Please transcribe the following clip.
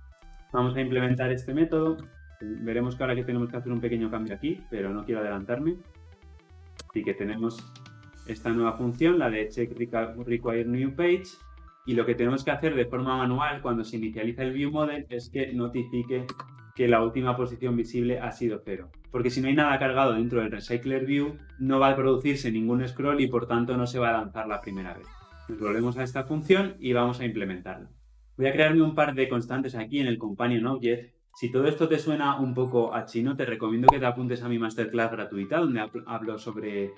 Vamos a implementar este método. Veremos que ahora que tenemos que hacer un pequeño cambio aquí, pero no quiero adelantarme. Así que tenemos esta nueva función, la de checkRequireNewPage, y lo que tenemos que hacer de forma manual cuando se inicializa el ViewModel es que notifique que la última posición visible ha sido 0. Porque si no hay nada cargado dentro del RecyclerView, no va a producirse ningún scroll y por tanto no se va a lanzar la primera vez. Nos volvemos a esta función y vamos a implementarla. Voy a crearme un par de constantes aquí en el Companion Object. Si todo esto te suena un poco a chino, te recomiendo que te apuntes a mi masterclass gratuita, donde hablo sobre